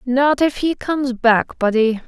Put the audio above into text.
Not if he comes back, buddy.